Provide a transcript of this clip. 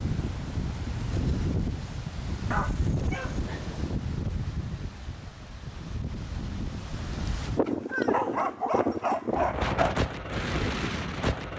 (no speech)